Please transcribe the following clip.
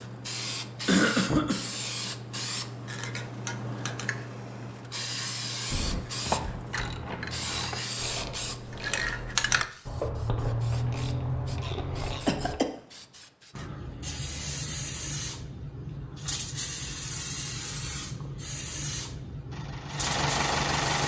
(no speech)